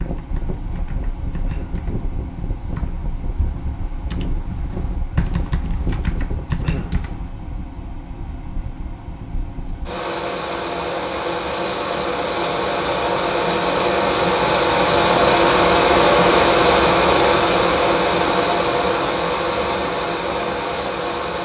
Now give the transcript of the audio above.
(no speech)